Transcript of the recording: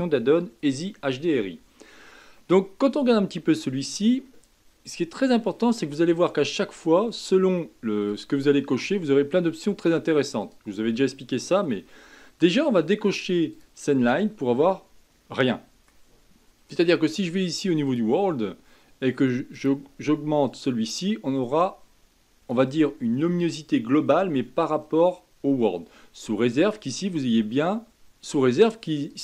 d'add-on Easy HDRI. Donc quand on regarde un petit peu celui-ci, ce qui est très important, c'est que vous allez voir qu'à chaque fois, selon ce que vous allez cocher, vous aurez plein d'options très intéressantes. Je vous avais déjà expliqué ça, mais déjà on va décocher Sendline pour avoir rien. C'est-à-dire que si je vais ici au niveau du World et que j'augmente celui-ci, on aura, on va dire, une luminosité globale, mais par rapport au World. Sous réserve qu'ici vous ayez bien, sous réserve qu'ici